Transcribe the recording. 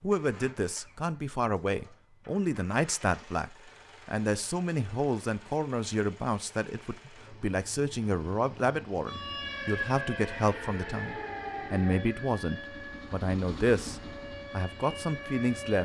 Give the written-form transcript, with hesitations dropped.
Whoever did this can't be far away. Only the night's that black. And there's so many holes and corners hereabouts that it would be like searching a rabbit warren. You'd have to get help from the town. And maybe it wasn't. But I know this. I have got some feelings left